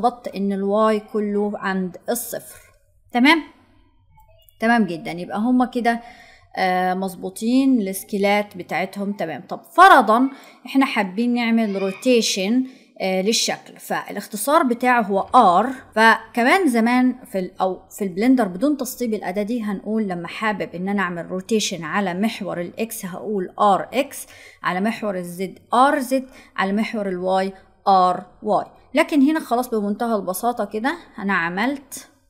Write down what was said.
ضبط ان الواي كله عند الصفر. تمام جدا. يبقى هما كده مظبوطين، السكيلات بتاعتهم تمام. طب فرضا احنا حابين نعمل روتيشن للشكل، فالاختصار بتاعه هو R. فكمان زمان في البلندر بدون تسطيب الأداة دي هنقول لما حابب ان انا اعمل روتيشن على محور الاكس هقول RX، على محور الزد RZ، على محور الواي RY. لكن هنا خلاص بمنتهى البساطة كده انا عملت